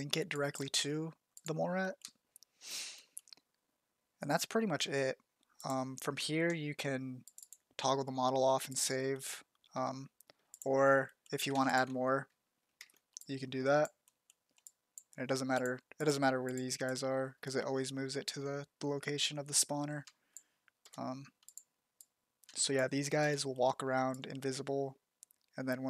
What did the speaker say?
link it directly to the moleRAT. And that's pretty much it. From here you can toggle the model off and save, or if you want to add more, you can do that. And it doesn't matter where these guys are, because it always moves it to the location of the spawner. So yeah, these guys will walk around invisible, and then